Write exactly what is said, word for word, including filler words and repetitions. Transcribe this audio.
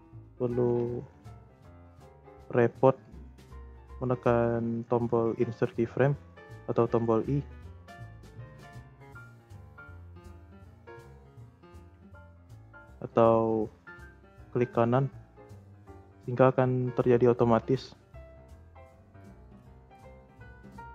perlu repot menekan tombol insert keyframe atau tombol I. Atau klik kanan, sehingga akan terjadi otomatis.